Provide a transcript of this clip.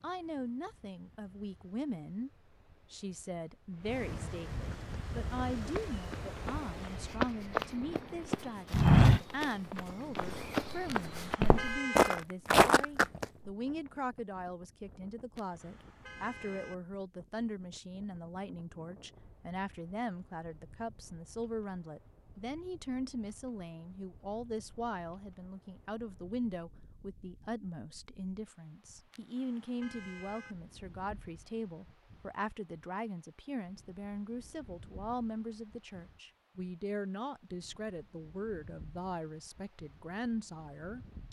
"I know nothing of weak women," she said, very stately, "but I do know that I am strong enough to meet this dragon, and, moreover, firmly intend to do so this very—" The winged crocodile was kicked into the closet. After it were hurled the thunder machine and the lightning torch, and after them clattered the cups and the silver rundlet. Then he turned to Miss Elaine, who all this while had been looking out of the window with the utmost indifference. He even came to be welcome at Sir Godfrey's table, for after the dragon's appearance the Baron grew civil to all members of the church. "We dare not discredit the word of thy respected grandsire,"